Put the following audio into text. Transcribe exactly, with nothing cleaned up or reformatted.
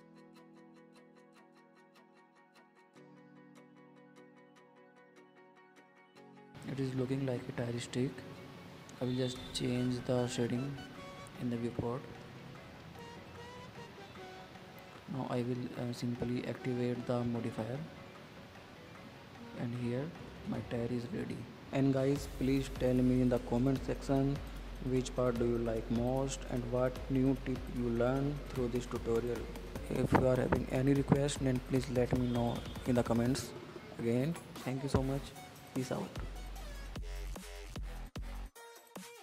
It is looking like a tire stick. I will just change the shading in the viewport. Now I will uh, simply activate the modifier, and here my tire is ready. And guys, please tell me in the comment section which part do you like most and what new tip you learned through this tutorial. If you are having any request, then please let me know in the comments. Again, thank you so much. Peace out.